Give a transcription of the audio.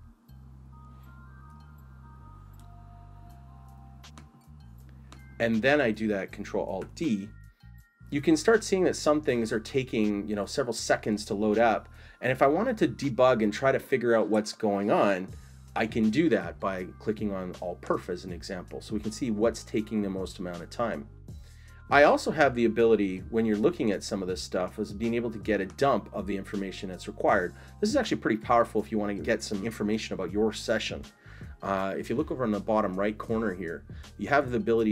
and then I do that Control-Alt-D, you can start seeing that some things are taking, you know, several seconds to load up. And if I wanted to debug and try to figure out what's going on, I can do that by clicking on All-Perf as an example. So we can see what's taking the most amount of time. I also have the ability, when you're looking at some of this stuff, is being able to get a dump of the information that's required. This is actually pretty powerful if you want to get some information about your session. If you look over in the bottom right corner here, you have the ability